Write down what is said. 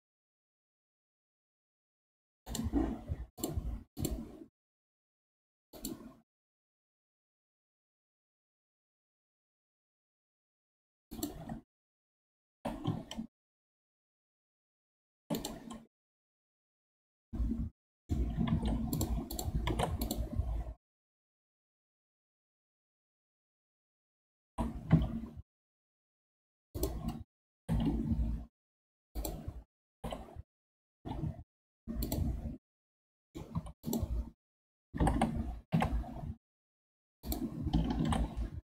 (no speech)